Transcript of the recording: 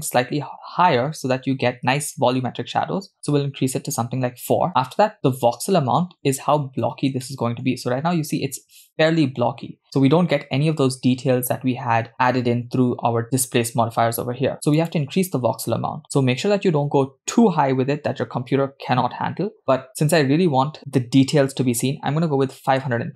slightly higher so that you get nice volumetric shadows. So we'll increase it to something like 4. After that, the voxel amount is how blocky this is going to be. So right now you see it's fairly blocky. So we don't get any of those details that we had added in through our displaced modifiers over here. So we have to increase the voxel amount. So make sure that you don't go too high with it that your computer cannot handle. But since I really want the details to be seen, I'm going to go with 500.